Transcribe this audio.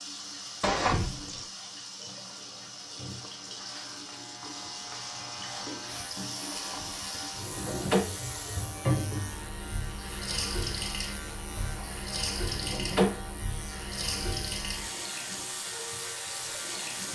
(no speech)